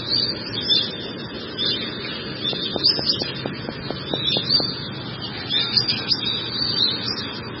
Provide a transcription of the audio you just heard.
(no speech)